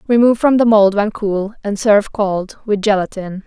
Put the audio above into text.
Remove from the mold when cool and serve cold with gelatin.